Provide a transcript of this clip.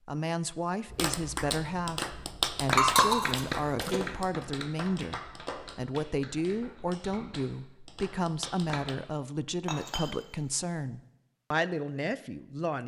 A man's wife is his better half, and his children are a good part of the remainder, and what they do or don't do becomes a matter of legitimate public concern. My little nephew, Lonnie,